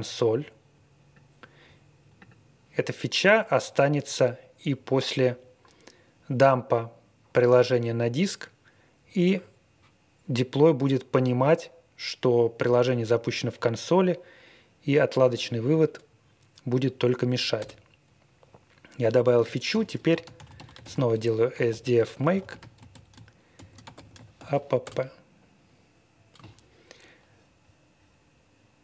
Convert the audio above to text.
соль. Эта фича останется и после дампа приложения на диск, и деплой будет понимать, что приложение запущено в консоли, и отладочный вывод будет только мешать. Я добавил фичу, теперь снова делаю SDF make app.